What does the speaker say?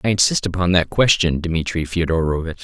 I insist upon that question, Dmitry Fyodorovich.